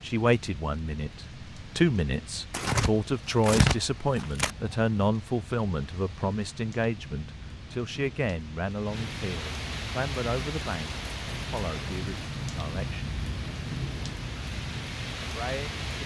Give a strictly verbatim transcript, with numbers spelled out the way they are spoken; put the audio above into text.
She waited one minute, two minutes, thought of Troy's disappointment at her non-fulfillment of a promised engagement, till she again ran along the field, clambered over the bank, and followed the original direction. Praying